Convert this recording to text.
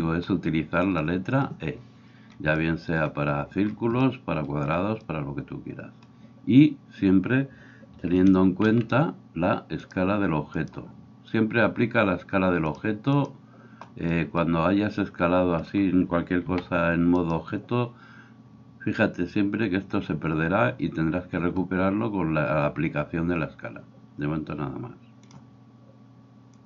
es utilizar la letra E, ya bien sea para círculos, para cuadrados, para lo que tú quieras. Y siempre teniendo en cuenta la escala del objeto. Siempre aplica la escala del objeto. Cuando hayas escalado así en cualquier cosa en modo objeto, fíjate siempre que esto se perderá y tendrás que recuperarlo con la aplicación de la escala. De momento nada más.